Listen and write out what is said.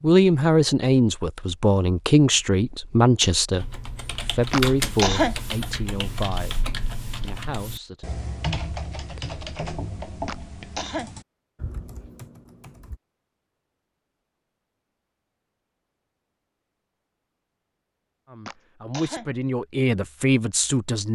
William Harrison Ainsworth was born in King Street, Manchester, February 4, 1805, in a house that... and whispered in your ear the favoured suitor's